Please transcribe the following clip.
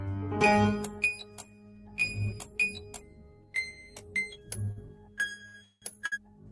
(no speech)